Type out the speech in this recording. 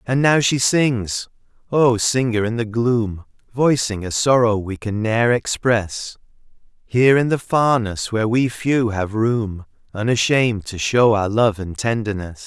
And now she sings, oh singer in the gloom, voicing a sorrow we can ne'er express. Here in the farness where we few have room, unashamed to show our love and tenderness.